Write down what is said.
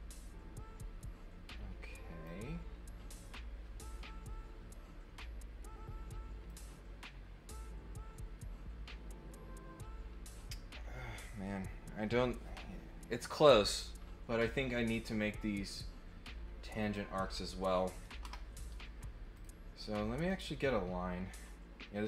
Okay. Man, I don't... It's close, but I think I need to make these tangent arcs as well. So let me actually get a line. Yeah,